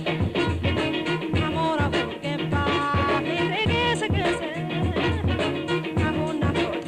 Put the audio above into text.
(no speech)